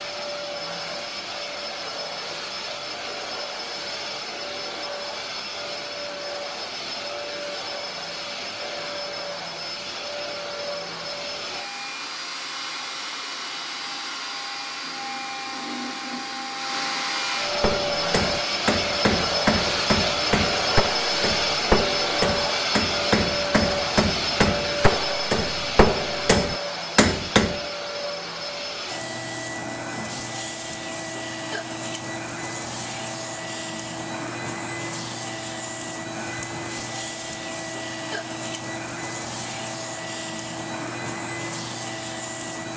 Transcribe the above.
(no speech)